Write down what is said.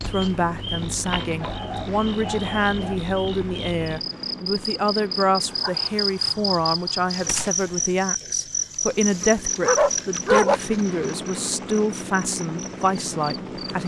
thrown back and sagging. One rigid hand he held in the air, and with the other grasped the hairy forearm which I had severed with the axe, for in a death grip the dead fingers were still fastened, vice-like, at